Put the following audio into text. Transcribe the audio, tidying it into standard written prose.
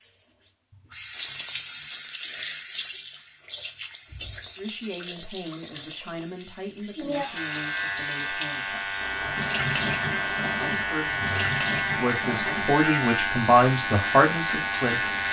Excruciating pain as the Chinaman tightened the connection link with the maid handcuff. First was this recording which combines the hardness of click